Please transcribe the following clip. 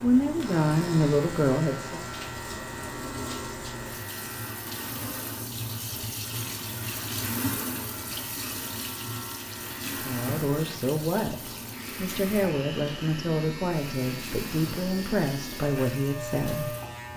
When they were done and the little girl had or so what? Mr. Harewood left Matilda quieted, but deeply impressed by what he had said.